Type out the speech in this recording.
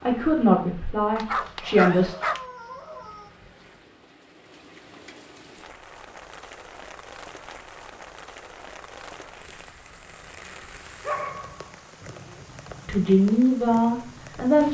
I could not reply. She understood. To Geneva, and then